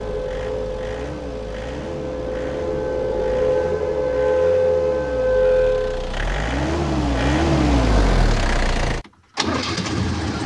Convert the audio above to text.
(no speech)